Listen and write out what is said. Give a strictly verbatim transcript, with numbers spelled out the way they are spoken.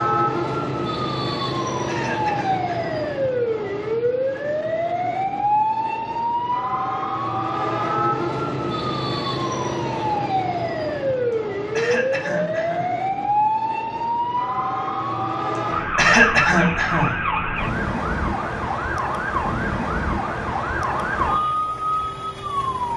(no speech)